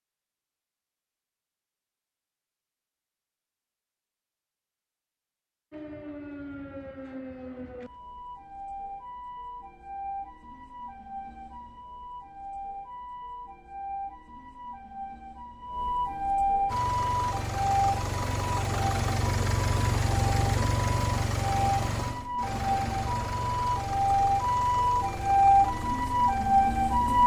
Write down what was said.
(no speech)